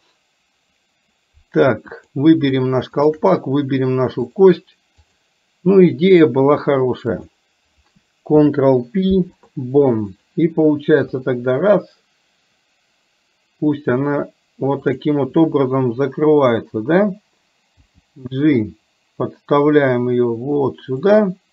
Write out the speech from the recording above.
Так, выберем наш колпак, выберем нашу кость. Ну, идея была хорошая. Ctrl-P, бон. И получается тогда раз. Пусть она вот таким вот образом закрывается, да? G. Подставляем ее вот сюда.